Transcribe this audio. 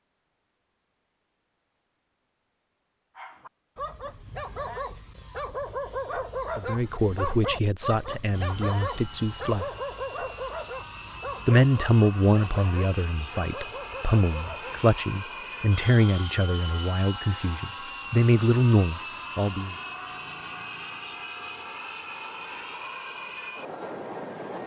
The very cord with which he had sought to end young Fitzooth's life. The men tumbled one upon the other in the fight, pummeling, clutching, and tearing at each other in a wild confusion. They made little noise, albeit